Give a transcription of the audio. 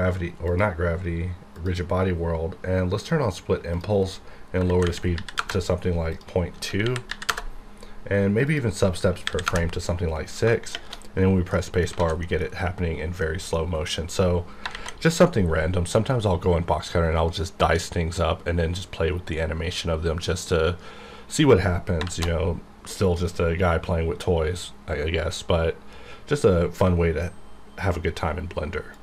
gravity, or not gravity, rigid body world, and let's turn on split impulse and lower the speed to something like 0.2, and maybe even sub-steps per frame to something like 6. And then when we press spacebar, we get it happening in very slow motion. So just something random. Sometimes I'll go in Boxcutter and I'll just dice things up and then just play with the animation of them just to see what happens. You know, still just a guy playing with toys, I guess, but just a fun way to have a good time in Blender.